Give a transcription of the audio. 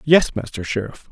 Yes, Master Sheriff.